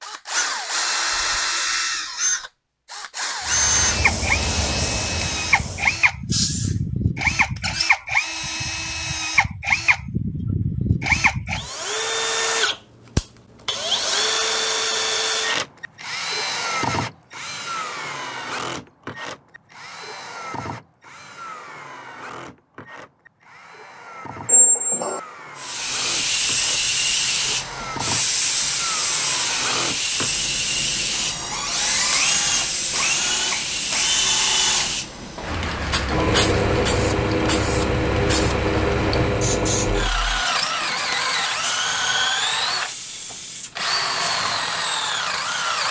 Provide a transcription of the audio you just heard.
(no speech)